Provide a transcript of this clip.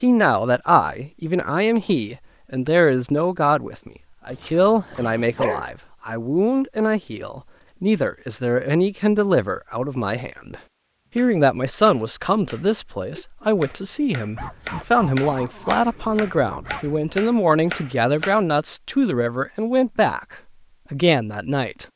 See now that I, even I am he, and there is no God with me. I kill, and I make alive. I wound, and I heal. Neither is there any can deliver out of my hand. Hearing that my son was come to this place, I went to see him, and found him lying flat upon the ground. He went in the morning to gather ground nuts to the river, and went back again that night.